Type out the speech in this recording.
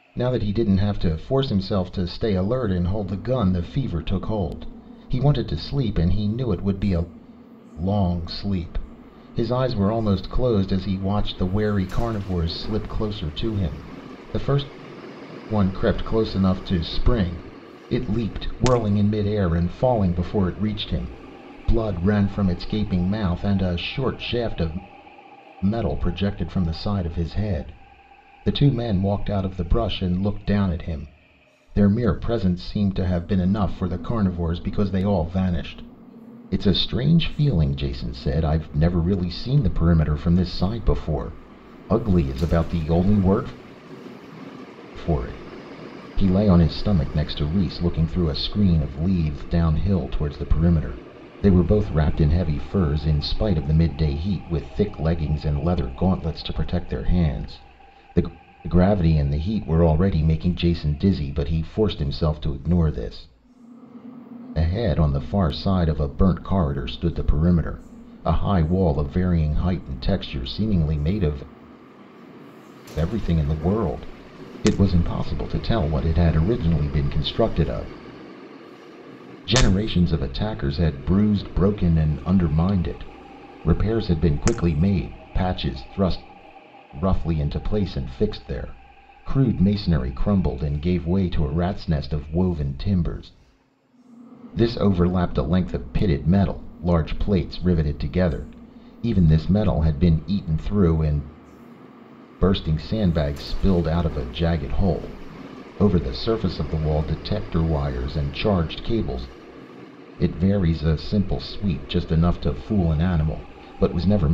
Now that he didn't have to force himself to stay alert and hold the gun, the fever took hold. He wanted to sleep, and he knew it would be a long sleep. His eyes were almost closed as he watched the wary carnivores slip closer to him. The first one crept close enough to spring. It leaped, whirling in midair and falling before it reached him. Blood ran from its gaping mouth, and a short shaft of metal projected from the side of his head. The two men walked out of the brush and looked down at him. Their mere presence seemed to have been enough for the carnivores, because they all vanished. "It's a strange feeling," Jason said. "I've never really seen the perimeter from this side before. Ugly is about the only word for it." He lay on his stomach next to Rhys, looking through a screen of leaves downhill towards the perimeter. They were both wrapped in heavy furs, in spite of the midday heat, with thick leggings and leather gauntlets to protect their hands. The gravity and the heat were already making Jason dizzy, but he forced himself to ignore this. Ahead, on the far side of a burnt corridor, stood the perimeter. A high wall of varying height and texture, seemingly made of everything in the world. It was impossible to tell what it had originally been constructed of. Generations of attackers had bruised, broken, and undermined it. Repairs had been quickly made, patches thrust roughly into place and fixed there. Crude masonry crumbled and gave way to a rat's nest of woven timbers. This overlapped a length of pitted metal, large plates riveted together. Even this metal had been eaten through, and bursting sandbags spilled out of a jagged hole. Over the surface of the wall, detector wires and charged cables. It varies a simple sweep, just enough to fool an animal, but was never